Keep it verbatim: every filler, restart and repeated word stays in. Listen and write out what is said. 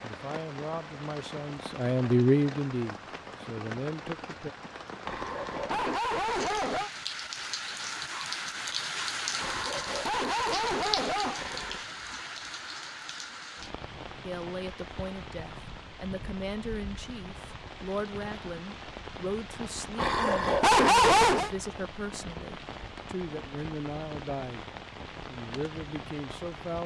If I am robbed of my sons, I am bereaved indeed. So the men took the pit. Gale lay at the point of death, and the commander-in-chief, Lord Raglan, rode through sleet and to visit her personally. Two that were in the Nile died, and the river became so foul